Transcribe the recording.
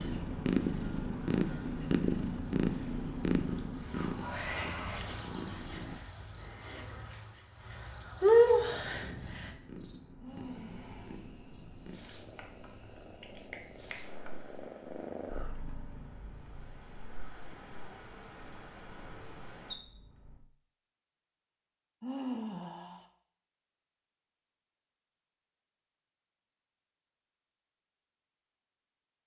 (no speech)